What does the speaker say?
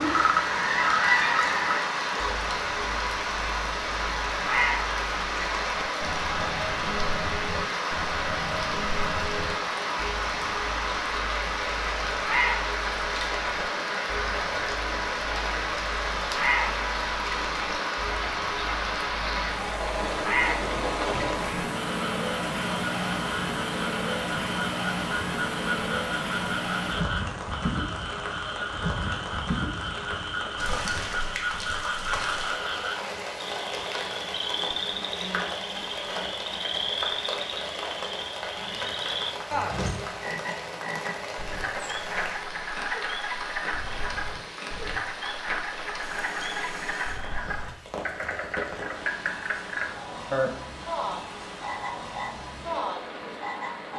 (no speech)